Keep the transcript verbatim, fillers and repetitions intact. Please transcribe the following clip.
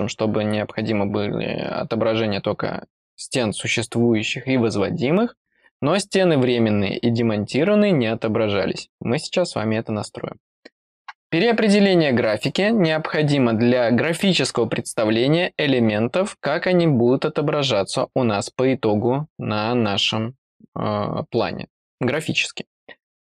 чтобы необходимо были отображения только стен существующих и возводимых, но стены временные и демонтированные не отображались. Мы сейчас с вами это настроим. Переопределение графики необходимо для графического представления элементов, как они будут отображаться у нас по итогу на нашем э, плане графически.